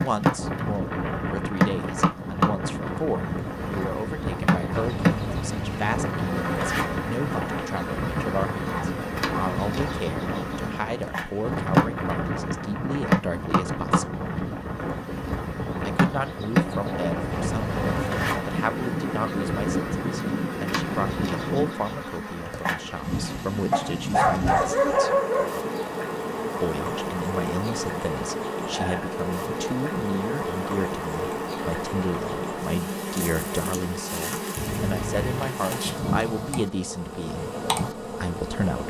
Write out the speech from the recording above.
once for 3 days, and once for 4, we were overtaken by hurricanes of such vast influence that no hunter traveled much of our means. Our only care to hide our poor cowering bodies as deeply and darkly as possible. I could not move from bed for some minutes, but happily did not lose my senses, and she brought me a whole pharmacopoeia from the shops from which to choose my medicines. Voyage, and in my illness at Venice, she had become too near and dear to me, my tender love, my dear darling soul, and I said in my heart, I will be a decent being. I will turn out